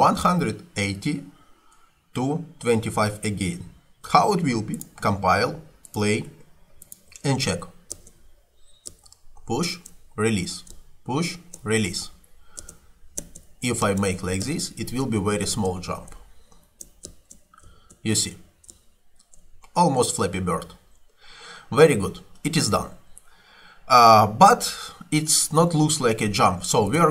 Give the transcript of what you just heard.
180 to 25 again. How it will be? Compile, play, and check. Push, release, push, release. If I make like this, it will be very small jump. You see, almost Flappy Bird. Very good, it is done. But it's not looks like a jump, so we are